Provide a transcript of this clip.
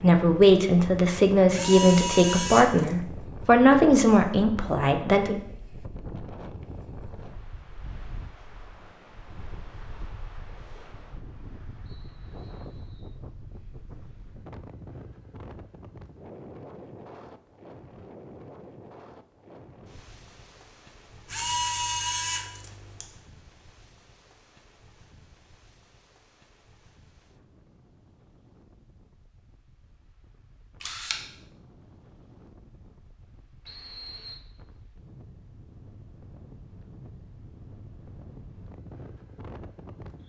Never wait until the signal is given to take a partner, for nothing is more impolite than to